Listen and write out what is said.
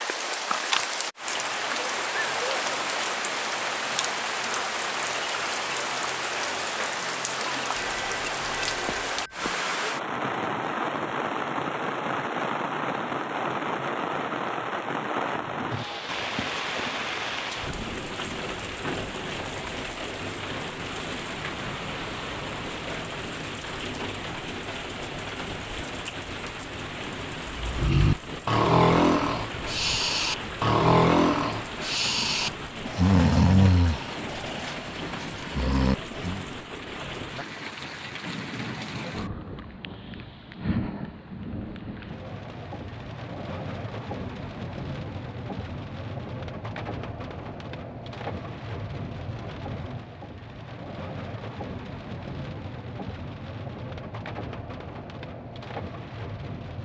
(no speech)